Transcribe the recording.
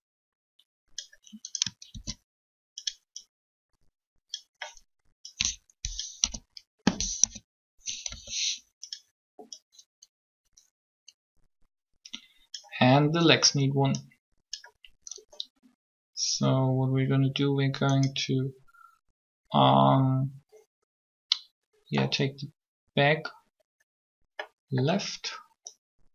And the legs need one. So what we're going to do, we're going to take the back left,